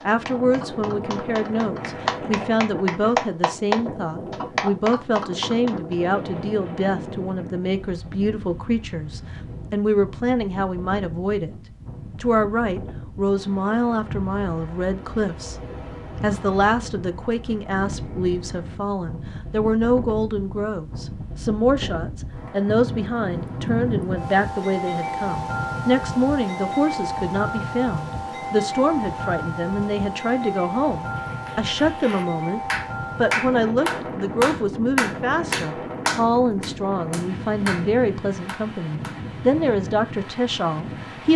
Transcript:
Afterwards, when we compared notes, we found that we both had the same thought. We both felt ashamed to be out to deal death to one of the Maker's beautiful creatures, and we were planning how we might avoid it. To our right rose mile after mile of red cliffs. As the last of the quaking asp leaves have fallen, there were no golden groves. Some more shots, and those behind turned and went back the way they had come. Next morning, the horses could not be found. The storm had frightened them, and they had tried to go home. I shut them a moment, but when I looked, the grove was moving faster, tall and strong, and we find him very pleasant company. Then there is Dr. Teschall. He